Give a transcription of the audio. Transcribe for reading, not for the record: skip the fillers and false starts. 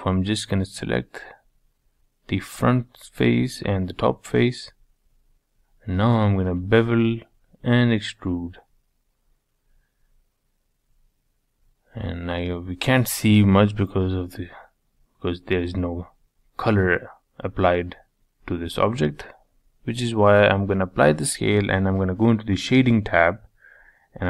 I'm just going to select the front face and the top face, and now I'm going to bevel and extrude. And we can't see much because there is no color applied to this object, which is why I'm going to apply the scale, and I'm going to go into the shading tab, and